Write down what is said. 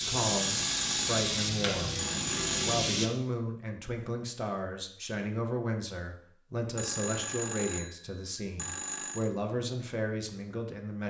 calm, bright and warm, while the young moon and twinkling stars shining over Windsor lent a celestial radiance to the scene, where lovers and fairies mingled in the